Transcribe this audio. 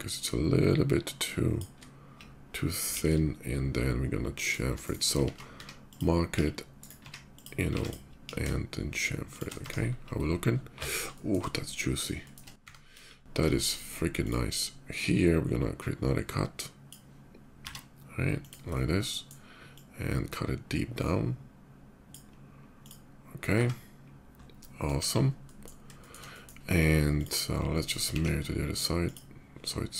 because it's a little bit too thin, and then we're gonna chamfer it. So mark it, you know, and then chamfer it. Okay, how we looking? Oh, that's juicy. That is freaking nice. Here we're gonna create another cut, right, like this, and cut it deep down. Okay, awesome. And let's just mirror to the other side, so it's